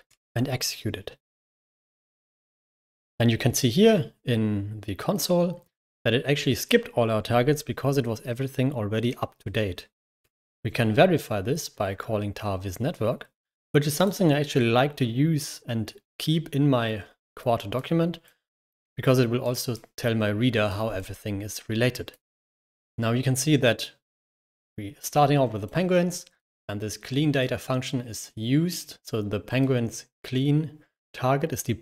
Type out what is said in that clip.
and execute it. And you can see here in the console that it actually skipped all our targets because it was everything already up to date. We can verify this by calling tar-viz-network, which is something I actually like to use and keep in my Quarto document, because it will also tell my reader how everything is related. Now you can see that we're starting out with the penguins, and this clean data function is used. So the penguins clean target is